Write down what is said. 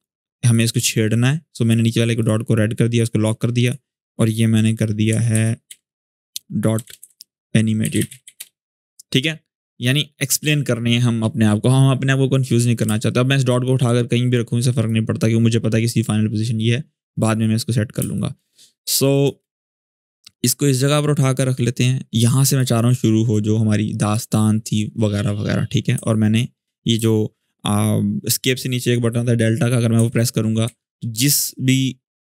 हमें इसको छेड़ना है। सो मैंने नीचे वाले को डॉट को रेड कर दिया, उसको लॉक कर दिया और ये मैंने कर दिया है डॉट एनिमेटेड। ठीक है, यानी एक्सप्लेन करने हैं हम अपने आप को, हम अपने आप को कंफ्यूज नहीं करना चाहते। अब मैं इस डॉट को उठाकर कहीं भी रखूँ इससे फ़र्क नहीं पड़ता, क्योंकि मुझे पता है कि इसकी फाइनल पोजीशन ये है, बाद में मैं इसको सेट कर लूँगा। सो इसको इस जगह पर उठा कर रख लेते हैं। यहाँ से मैं चाह रहा हूँ शुरू हो जो हमारी दास्तान थी वगैरह वगैरह। ठीक है, और मैंने ये जो स्केप से नीचे एक बटन था डेल्टा का, अगर मैं वो प्रेस करूँगा जिस भी